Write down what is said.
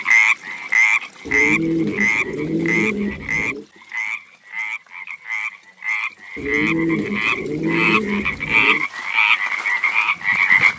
(no speech)